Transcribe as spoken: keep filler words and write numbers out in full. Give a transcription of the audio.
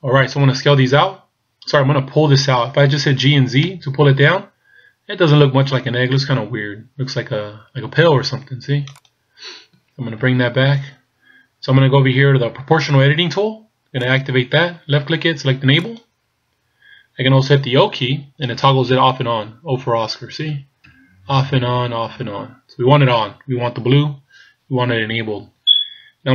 All right, so I'm going to scale these out. Sorry, I'm going to pull this out. If I just hit G and Z to pull it down, it doesn't look much like an egg. It looks kind of weird. It looks like a like a pill or something. See? I'm going to bring that back. So I'm going to go over here to the proportional editing tool. I'm going to activate that. Left click it, select enable. I can also hit the O key, and it toggles it off and on. O for Oscar. See? Off and on, off and on. So we want it on. We want the blue. We want it enabled.